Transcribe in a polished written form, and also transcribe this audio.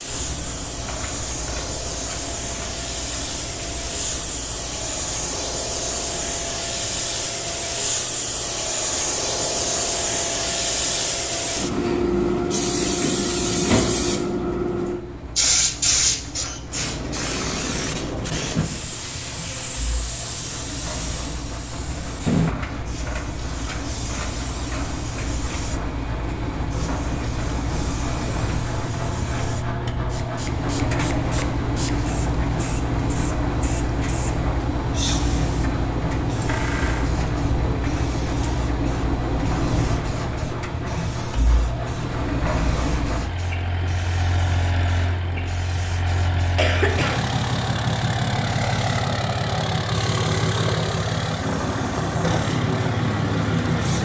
(no speech)